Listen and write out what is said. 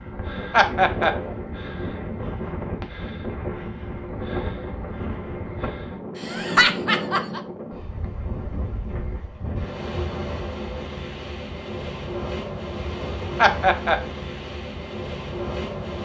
(no speech)